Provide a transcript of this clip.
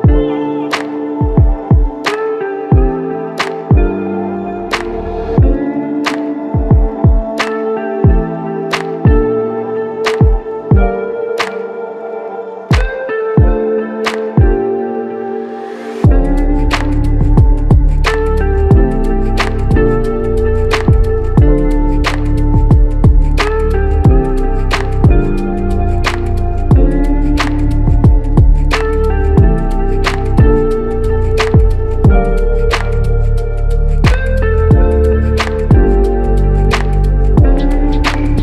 (no speech)